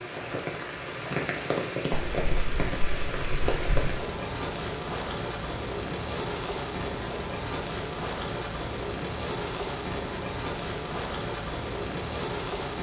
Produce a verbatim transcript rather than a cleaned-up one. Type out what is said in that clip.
(no speech)